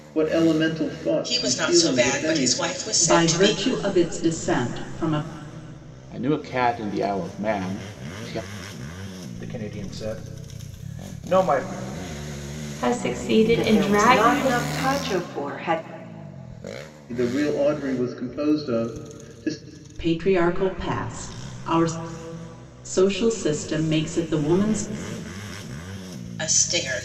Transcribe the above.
What elemental thoughts? He was not so bad, but his wife was said to be. By virtue of its descent from a... I knew a cat in the Isle of Man. The Canadian said. No, my... Has succeeded in dragging... Not enough tacho for had... The real Audrey was composed of... Just patriarchal past. Our social system makes it the woman's... A stinger.